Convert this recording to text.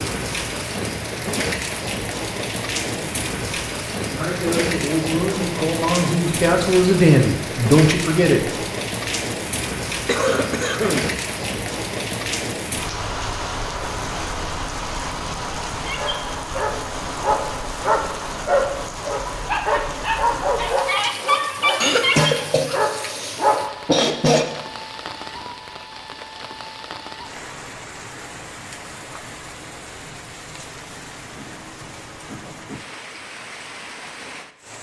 The castle is a dandy. Don't you forget it.